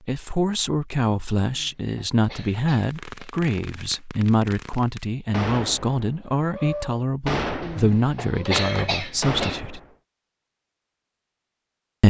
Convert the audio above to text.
If horse or cow flesh is not to be had, graves, in moderate quantity and well scalded, are a tolerable, though not very desirable, substitute.